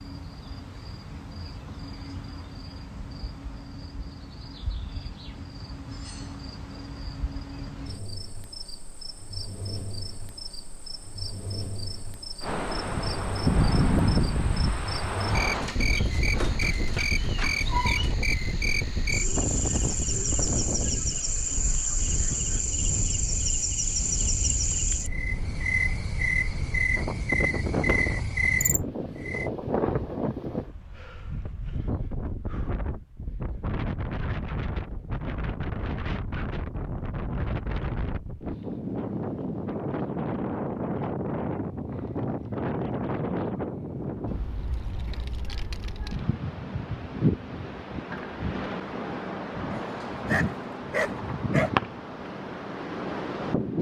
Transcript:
(no speech)